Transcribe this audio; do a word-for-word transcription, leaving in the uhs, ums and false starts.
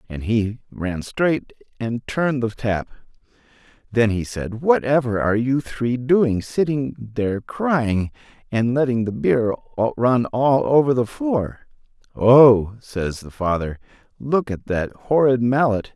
And he ran straight and turned the tap. Then he said, "Whatever are you three doing, sitting there crying and letting the beer all run all over the floor?" "Oh," says the father, "look at that horrid mallet.